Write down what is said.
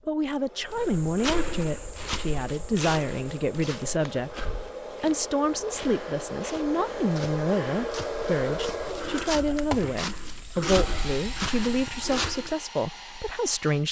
But we have a charming morning after it," she added, desiring to get rid of the subject. "And storms and sleeplessness are nothing when they are over." Courage, she tried it another way. A bolt flew, and she believed herself successful. But how strangely